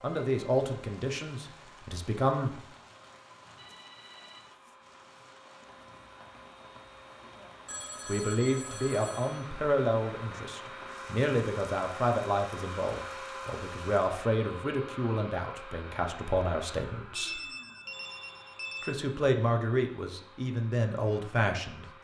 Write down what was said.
Under these altered conditions, it has become we believe to be of unparalleled interest, merely because our private life is involved, or because we are afraid of ridicule and doubt being cast upon our statements. The actress who played Marguerite was even then old-fashioned.